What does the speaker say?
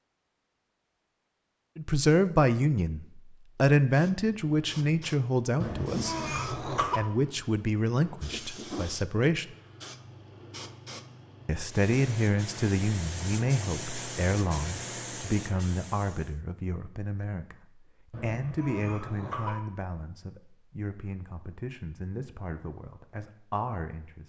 Preserved by union, an advantage which nature holds out to us, and which would be relinquished by separation. A steady adherence to the Union we may hope, ere long, to become the arbiter of Europe and America, and to be able to incline the balance of European competitions in this part of the world as our interest